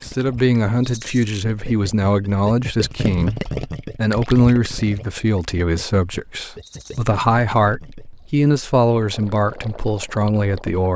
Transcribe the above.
Instead of being a hunted fugitive, he was now acknowledged as king and openly received the fealty of his subjects. With a high heart, he and his followers embarked and pulled strongly at the oar.